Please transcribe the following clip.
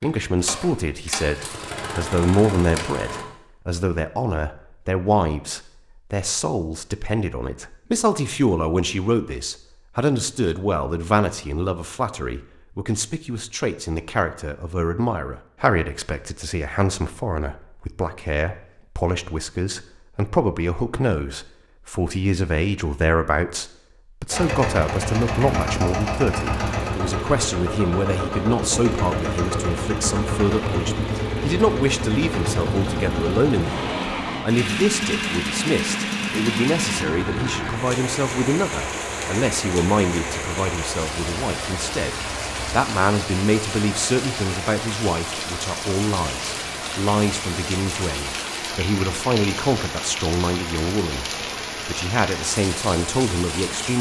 Englishmen sported, he said, as though more than their bread, as though their honour, their wives, their souls depended on it. Miss Altifiorla, when she wrote this, had understood well that vanity and love of flattery were conspicuous traits in the character of her admirer. Harriet expected to see a handsome foreigner with black hair, polished whiskers, and probably a hook nose, 40 years of age or thereabouts, but so got up as to look not much more than 30. It was a question with him whether he could not so part with him as to inflict some further punishment. He did not wish to leave himself altogether alone in the world, and if this Dick were dismissed, it would be necessary that he should provide himself with another, unless he were minded to provide himself with a wife instead. That man has been made to believe certain things about his wife which are all lies, lies from beginning to end, but he would have finally conquered that strong-minded young woman. But she had at the same time told him of the extreme